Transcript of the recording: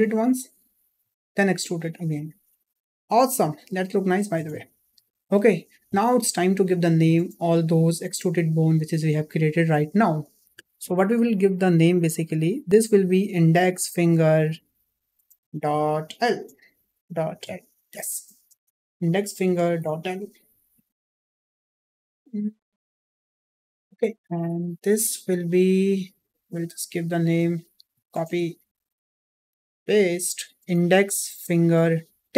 it once, then extrude it again. Awesome. That looks nice, by the way. Okay, now it's time to give the name all those extruded bone which is we have created right now. So what we will give the name, basically this will be index finger dot L. Yes, index finger dot L. Okay, and this will be, we'll just give the name, copy, paste, index finger